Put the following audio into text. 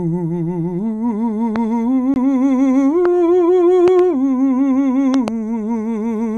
(no speech)